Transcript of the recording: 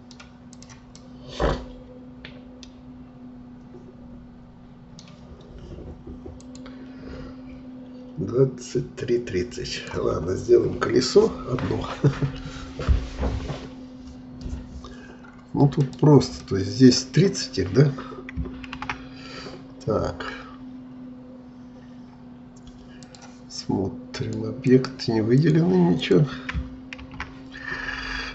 $23.30. Ладно, сделаем колесо одно. Ну тут просто, то есть здесь 30 их, да? Так. Смотрим, объект не выделенный, ничего.